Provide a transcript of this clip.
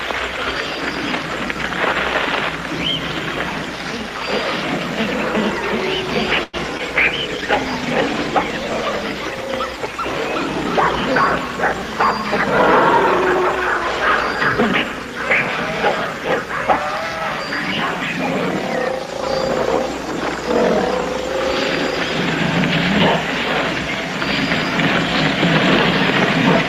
(no speech)